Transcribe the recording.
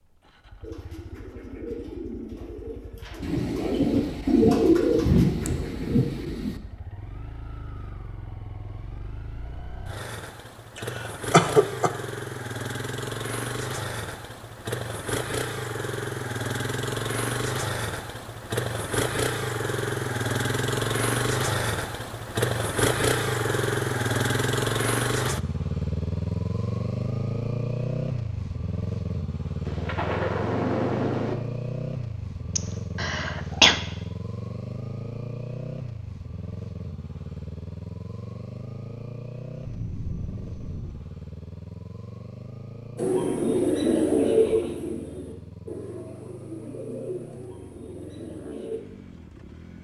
(no speech)